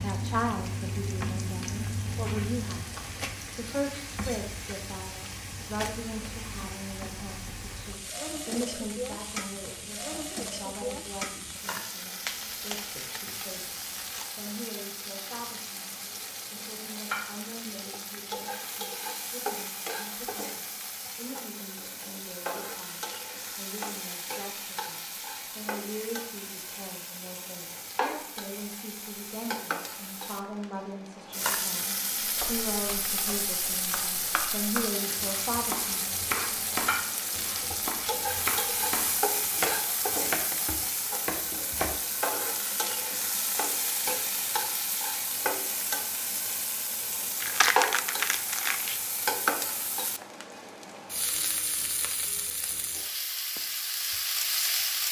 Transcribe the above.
Now, child, said Hebrews 1:7, what will you have? The first quiz, dear Father, love begins to have in your home. Then this comes back and it's all about love each other. From here, we feel Father's name. This is the most humble and noble people of in the kingdom and the world of God. And living in a self-control. When the weary sees his parents and no faith. Living peace with his enemies and father and mother and sisters at home. He rose to hear this thing. From here, we feel Father's name.